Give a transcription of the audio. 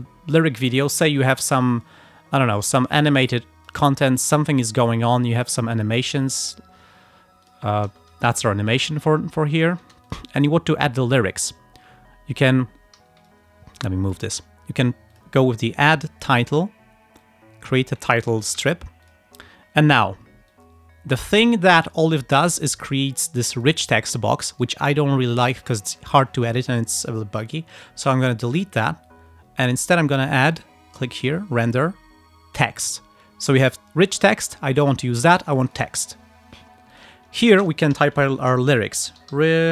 lyric video. Say you have some, I don't know, some animated content, something is going on, you have some animations. That's our animation for here. And you want to add the lyrics. You can, let me move this. You can go with the add title, create a title strip. And now, the thing that Olive does is creates this rich text box, which I don't really like because it's hard to edit and it's a little buggy. So I'm going to delete that. And instead I'm going to add, click here, render, text. So we have rich text. I don't want to use that. I want text. Here we can type our lyrics.